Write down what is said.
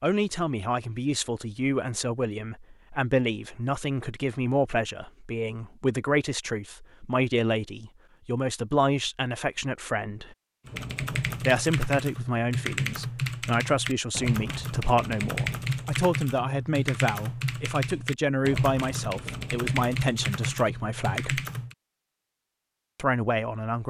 Only tell me how I can be useful to you and Sir William, and believe nothing could give me more pleasure, being, with the greatest truth, my dear lady, your most obliged and affectionate friend. They are sympathetic with my own feelings, and I trust we shall soon meet, to part no more. I told him that I had made a vow. If I took the Genereux by myself, it was my intention to strike my flag. Thrown away on an ungrateful